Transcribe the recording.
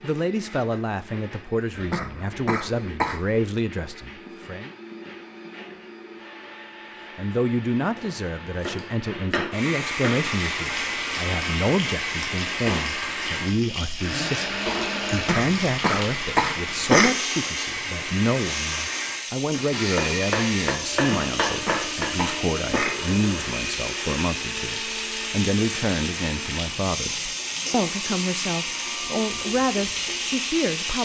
The ladies fell a-laughing at the porter's reasoning, after which Zobeide gravely addressed him. "Friend, and though you do not deserve that I should enter into any explanation with you, I have no objection to inform you that we are 3 sisters, who transact our affairs with so much secrecy that no one knows." I went regularly every year to see my uncle, at whose court I amused myself for a month or 2, and then returned again to my father's. "Won't come herself, or rather, she fears